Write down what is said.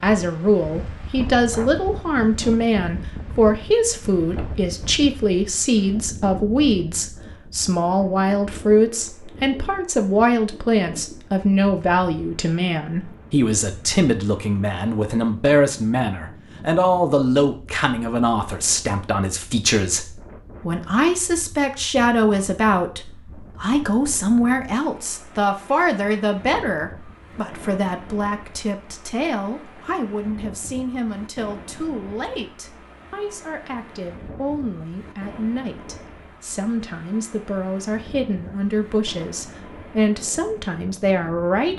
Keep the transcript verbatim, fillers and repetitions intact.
As a rule, he does little harm to man, for his food is chiefly seeds of weeds, small wild fruits, and parts of wild plants of no value to man. He was a timid-looking man with an embarrassed manner, and all the low cunning of an author stamped on his features. When I suspect Shadow is about, I go somewhere else. The farther the better. But for that black-tipped tail, I wouldn't have seen him until too late. Mice are active only at night. Sometimes the burrows are hidden under bushes, and sometimes they are right